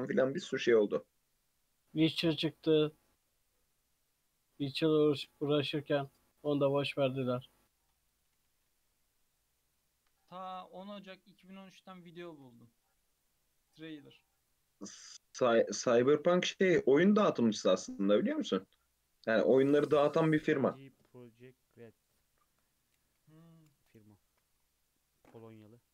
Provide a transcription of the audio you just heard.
filan bir sürü şey oldu. Witcher çıktı. Witcher'la uğraşırken onu da boş verdiler. Ta 10 Ocak 2013'ten video buldum. Trailer. Cyberpunk oyun dağıtımcısı aslında, biliyor musun? Yani oyunları dağıtan bir firma. Project Red. Firma. Polonyalı.